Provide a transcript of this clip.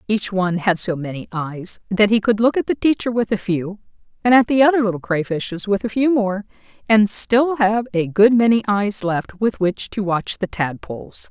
Each one had so many eyes that he could look at the teacher with a few, and at the other little crayfishes with a few more, and still have a good many eyes left with which to watch the tadpoles.